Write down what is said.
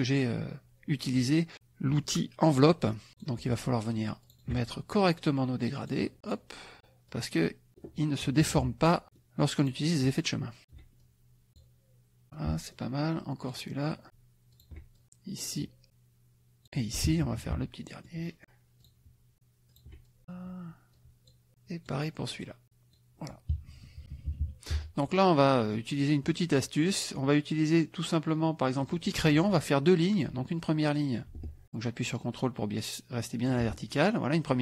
j'ai utilisé l'outil enveloppe. Donc il va falloir venir mettre correctement nos dégradés, hop, parce que ils ne se déforment pas lorsqu'on utilise les effets de chemin. Voilà, c'est pas mal. Encore celui-là. Ici. Et ici, on va faire le petit dernier. Et pareil pour celui-là. Voilà. Donc là, on va utiliser une petite astuce. On va utiliser tout simplement, par exemple, l'outil crayon. On va faire 2 lignes. Donc une première ligne. Donc j'appuie sur CTRL pour rester bien à la verticale. Voilà, une première